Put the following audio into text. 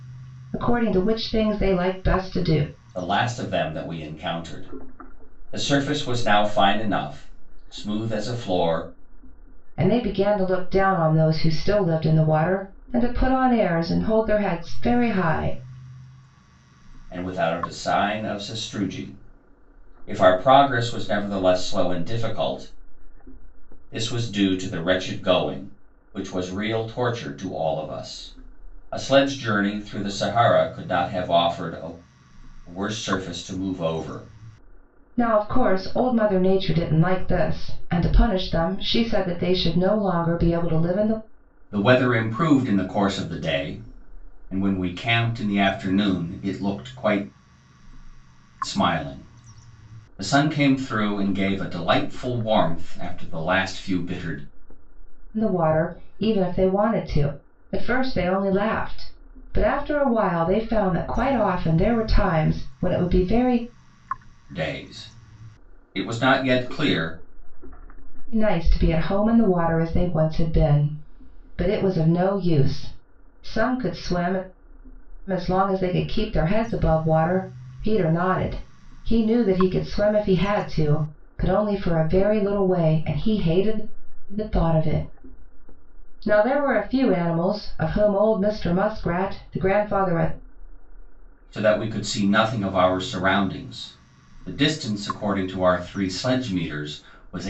according to which things they liked best to do. The last of them that we encountered. The surface was now fine enough, smooth as a floor, and they began to look down on those who still lived in the water, and to put on airs and hold their heads very high. And without a sign of sastrugi. If our progress was nevertheless slow and difficult, this was due to the wretched going, which was real torture to all of us. A sledge journey through the Sahara could not have offered a worse surface to move over. Now, of course, Old Mother Nature didn't like this, and to punish them, she said that they should no longer be able to live in the... The weather improved in the course of the day, and when we camped in the afternoon, it looked quite smiling. The sun came through and gave a delightful warmth after the last few bitter... in the water, even if they wanted to. At first they only laughed, but after a while they found that quite often there were times when it would be very... days. It was not yet clear... nice to be at home in the water as they once had been, but it was of no use. Some could swim as long as they could keep their heads above water. Peter nodded. He knew that he could swim if he had to, but only for a very little way, and he hated the thought of it. Now there were a few animals, of whom old Mr. Muskrat, the grandfather, so that we could see nothing of our surroundings. The distance, according to our 3 sledge meters, was